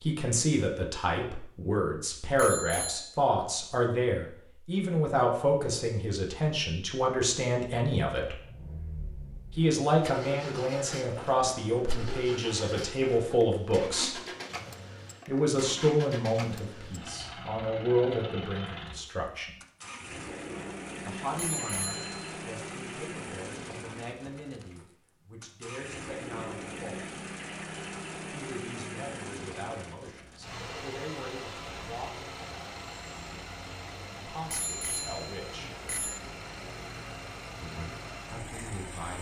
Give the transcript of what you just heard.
He can see that the type, words, paragraphs, thoughts are there, even without focusing his attention to understand any of it. He is like a man glancing across the open pages of a table full of books. It was a stolen moment of peace on a world at the brink of destruction. The haughty monarch was incapable of the magnanimity which dared to acknowledge fault. Either these men were without emotions, or they were able to walk. Possibly tell which. How can you advise